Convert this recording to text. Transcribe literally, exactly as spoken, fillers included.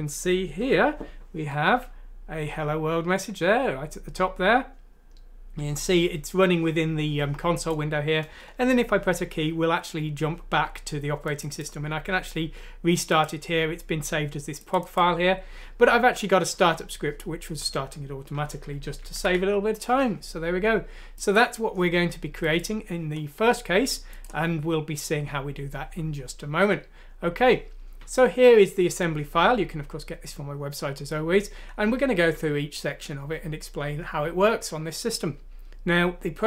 can see here we have a hello world message there right at the top there. You can see it's running within the um, console window here, and then if I press a key we'll actually jump back to the operating system, and I can actually restart it here. It's been saved as this prog file here, but I've actually got a startup script which was starting it automatically just to save a little bit of time. So there we go. So that's what we're going to be creating in the first case, and we'll be seeing how we do that in just a moment. Okay. So here is the assembly file. You can of course get this from my website as always, and we're going to go through each section of it and explain how it works on this system. Now the